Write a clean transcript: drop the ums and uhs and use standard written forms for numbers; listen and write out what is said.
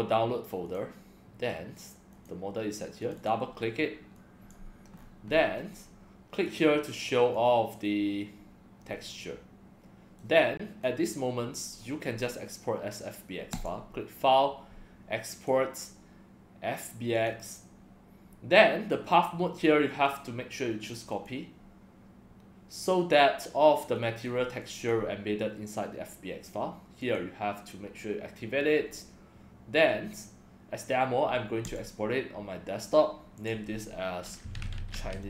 download folder, then the model is set here, double click it, then click here to show all of the texture. Then at this moment you can just export as FBX file. Click File, Export FBX. Then the path mode here, you have to make sure you choose copy, so that all of the material texture embedded inside the FBX file. Here you have to make sure you activate it. Then as demo, I'm going to export it on my desktop. Name this as Chinese